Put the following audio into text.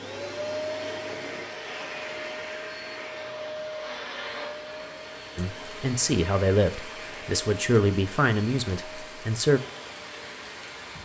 and see how they lived. This would surely be fine amusement, and serve